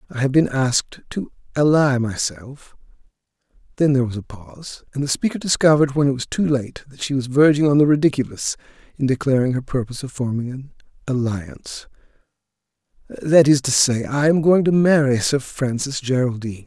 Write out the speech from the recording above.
I have been asked to ally myself." Then there was a pause, and the speaker discovered when it was too late that she was verging on the ridiculous in declaring her purpose of forming an alliance. "That is to say, I am going to marry Sir Francis Geraldine."